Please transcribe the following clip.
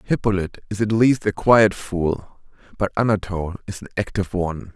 Hippolyte is at least a quiet fool, but Anatole is an active one.